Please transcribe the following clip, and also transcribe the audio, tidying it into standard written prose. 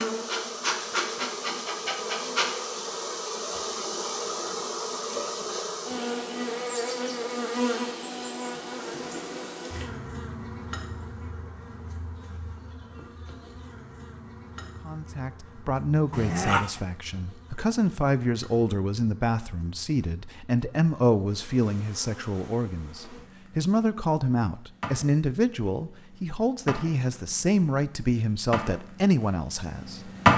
Contact brought no great satisfaction. A cousin 5 years older was in the bathroom, seated, and M.O. was feeling his sexual organs. His mother called him out. As an individual, he holds that he has the same right to be himself that anyone else has.